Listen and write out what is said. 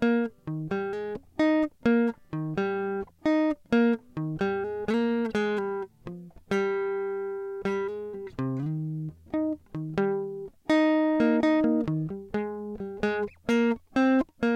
(no speech)